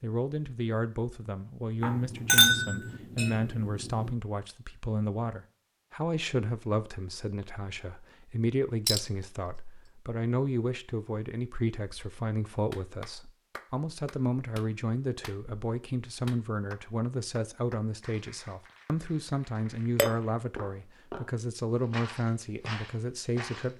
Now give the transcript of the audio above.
They rolled into the yard, both of them, while you and Mr. Jameson and Manton were stopping to watch the people in the water." "How I should have loved him," said Natasha, immediately guessing his thought. "But I know you wish to avoid any pretext for finding fault with us." Almost at the moment I rejoined the two, a boy came to summon Werner to one of the sets out on the stage itself. "Come through sometimes and use our lavatory, because it's a little more fancy and because it saves a trip